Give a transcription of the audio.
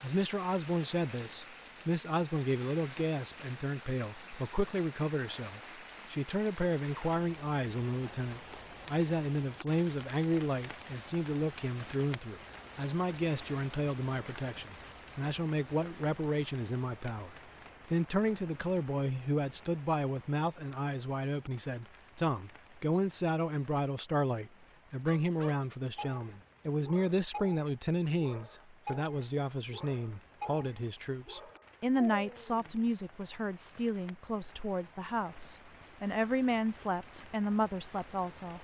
As Mr. Osborn said this, Miss Osborn gave a little gasp and turned pale, but quickly recovered herself. She turned a pair of inquiring eyes on the lieutenant, eyes that emitted flames of angry light and seemed to look him through and through. As my guest, you are entitled to my protection, and I shall make what reparation is in my power. Then turning to the colored boy who had stood by with mouth and eyes wide open, he said, Tom, go and saddle and bridle Starlight, and bring him around for this gentleman. It was near this spring that Lieutenant Haynes, for that was the officer's name, halted his troops. In the night, soft music was heard stealing close towards the house, and every man slept, and the mother slept also.